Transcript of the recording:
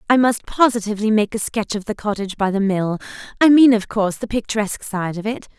I must positively make a sketch of the cottage by the mill. I mean, of course, the picturesque side of it.